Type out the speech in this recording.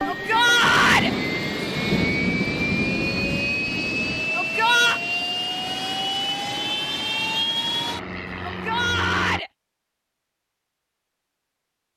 Oh God! Oh God! Oh God!